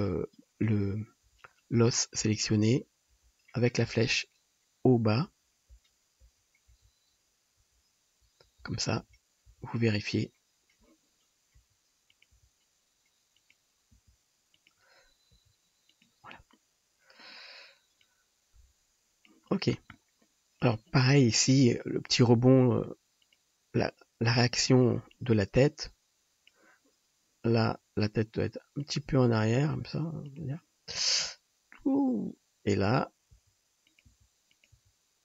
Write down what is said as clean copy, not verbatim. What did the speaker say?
l'os sélectionné avec la flèche au bas. Comme ça, vous vérifiez. Voilà. Ok. Alors pareil ici, le petit rebond, la réaction de la tête. Là, la tête doit être un petit peu en arrière, comme ça. Et là,